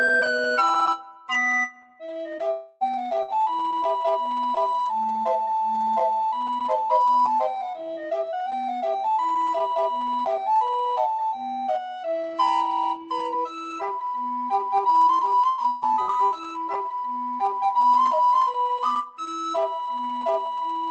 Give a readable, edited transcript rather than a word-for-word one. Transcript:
(no speech)